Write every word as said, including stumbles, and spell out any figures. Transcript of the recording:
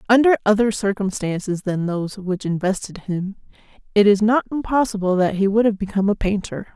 Under other circumstances than those which invested him, it is not impossible that he would have become a painter.